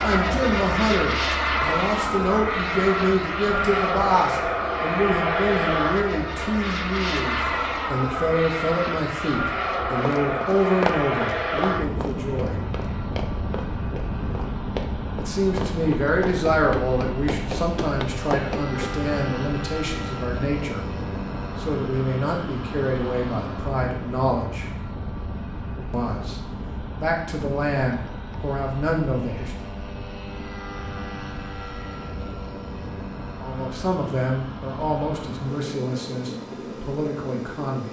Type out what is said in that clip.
I'm Jim the Hunter. I lost the note you gave me to give to the boss, and we have been here nearly 2 years. And the fellow fell at my feet and rolled over and over, weeping for joy. It seems to me very desirable that we should sometimes try to understand the limitations of our nature, so that we may not be carried away by the pride of knowledge. Back to the land whereof none know the history, although some of them are almost as merciless as political economy.